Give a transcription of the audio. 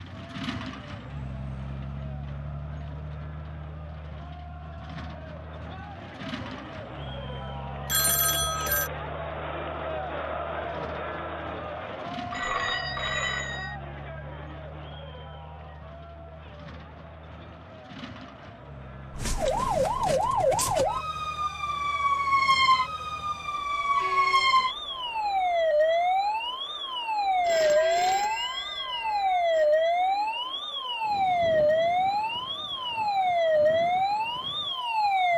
(no speech)